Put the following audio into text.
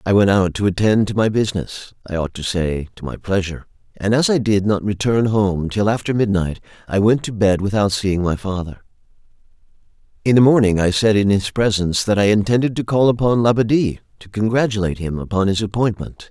I went out to attend to my business, I ought to say, to my pleasure. And as I did not return home till after midnight, I went to bed without seeing my father. In the morning I said in his presence that I intended to call upon Labadie to congratulate him upon his appointment,